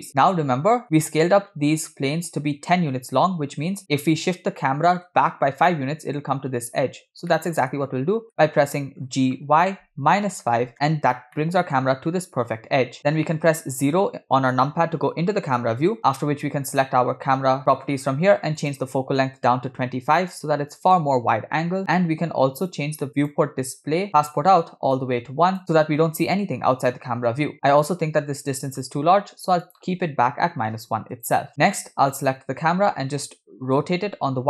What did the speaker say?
Now remember, we scaled up these planes to be 10 units long, which means if we shift the camera back by 5 units, it'll come to this edge. So that's exactly what we'll do by pressing GY -5, and that brings our camera to this perfect edge. Then we can press 0 on our numpad to go into the camera view, after which we can select our camera properties from here and change the focal length down to 25 so that it's far more wide angle. And we can also change the viewport display passport out all the way to 1 so that we don't see anything outside the camera view. I also think that this distance is too large, so I'll keep it back at -1 itself. Next, I'll select the camera and just rotate it on the